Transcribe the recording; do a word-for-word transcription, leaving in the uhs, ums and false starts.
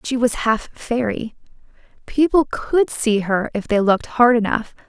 She was half fairy. People could see her if they looked hard enough,